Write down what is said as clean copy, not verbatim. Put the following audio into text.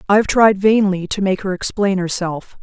I've tried vainly to make her explain herself.